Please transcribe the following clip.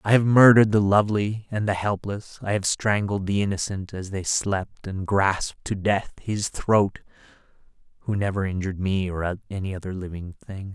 I have murdered the lovely and the helpless. I have strangled the innocent as they slept and grasped to death his throat, who never injured me or any other living thing.